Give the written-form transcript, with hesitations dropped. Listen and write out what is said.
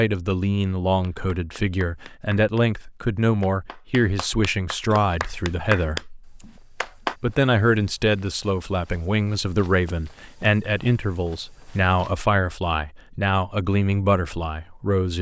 of the lean, long-coated figure, and at length could no more hear his swishing stride through the heather. But then I heard instead the slow flapping wings of the raven, and at intervals, now a firefly, now a gleaming butterfly, rose